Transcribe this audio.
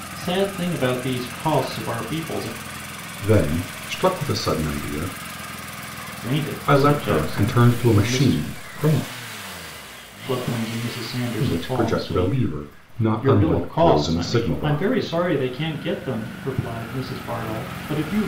Sad thing about these costs of our people. Then, struck with a sudden idea, I left her and turned to a machine. Which projected a lever, not unlike those in a signal box. I'm very sorry they can't get them, replied Mrs. Bardolph, but if you